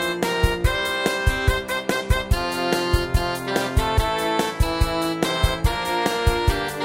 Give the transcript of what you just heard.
(no speech)